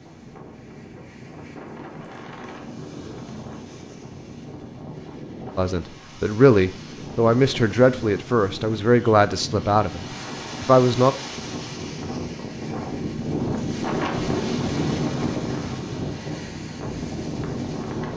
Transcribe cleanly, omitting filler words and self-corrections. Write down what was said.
Pleasant, but really, though I missed her dreadfully at first, I was very glad to slip out of it. If I was not...